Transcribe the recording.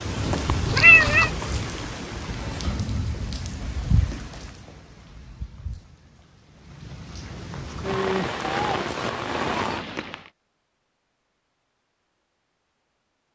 (no speech)